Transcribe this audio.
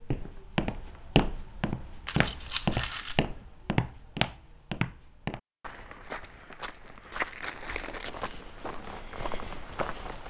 (no speech)